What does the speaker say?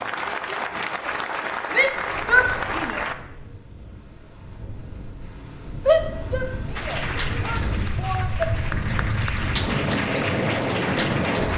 (no speech)